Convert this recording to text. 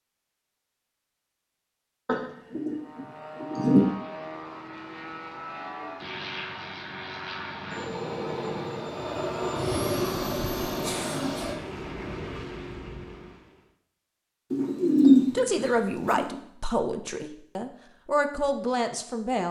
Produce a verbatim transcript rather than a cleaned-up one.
Does either of you write poetry? Or a cold glance from Belle?